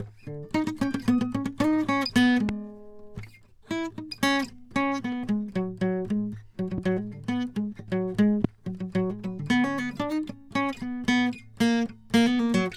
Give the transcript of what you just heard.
(no speech)